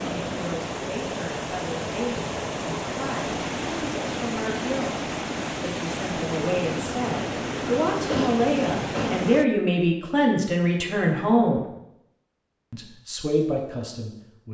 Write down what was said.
nature of your baby and crying angels from our hero. If you send them away instead, go on to Malaya, and there you may be cleansed and return home. Swayed by custom,